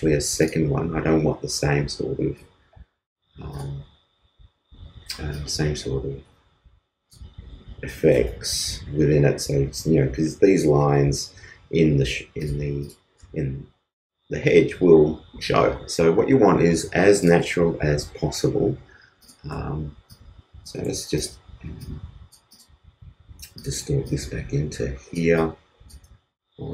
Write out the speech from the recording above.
a second one. I don't want the same sort of effects within it. So it's, you know, because these lines in the hedge will show. So what you want is as natural as possible. So let's just distort this back into here.